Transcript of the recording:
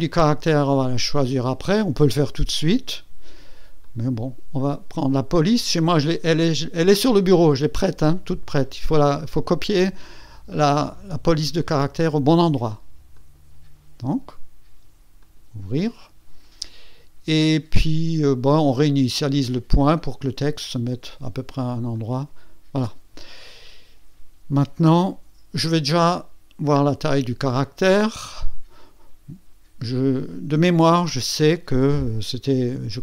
Du caractère, on va la choisir après. On peut le faire tout de suite. Mais bon, on va prendre la police. Chez moi, elle est sur le bureau. Je l'ai prête, hein, toute prête. Il faut copier la police de caractère au bon endroit. Donc, ouvrir. Et puis, bon, on réinitialise le point pour que le texte se mette à peu près à un endroit. Voilà. Maintenant, je vais déjà voir la taille du caractère. De mémoire, je sais que c'était...